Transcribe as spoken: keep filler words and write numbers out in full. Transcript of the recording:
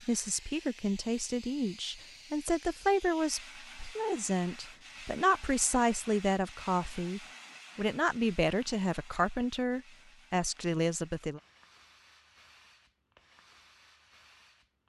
Missus Peterkin tasted each, and said the flavor was pleasant, but not precisely that of coffee. "Would it not be better to have a carpenter?" asked Elizabeth.